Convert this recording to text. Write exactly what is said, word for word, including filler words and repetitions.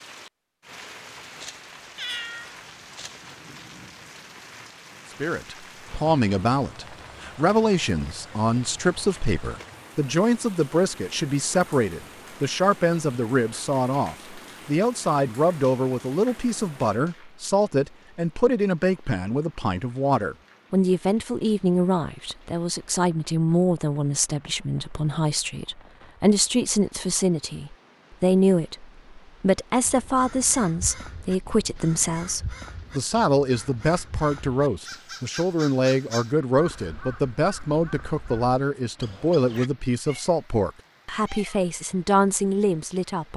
Spirit, palming a ballot. Revelations on strips of paper. The joints of the brisket should be separated, the sharp ends of the ribs sawed off, the outside rubbed over with a little piece of butter, salt it, and put it in a bake pan with a pint of water. When the eventful evening arrived, there was excitement in more than one establishment upon High Street, and the streets in its vicinity. They knew it. But as their father's sons, they acquitted themselves. The saddle is the best part to roast. The shoulder and leg are good roasted, but the best mode to cook the latter is to boil it with a piece of salt pork. Happy faces and dancing limbs lit up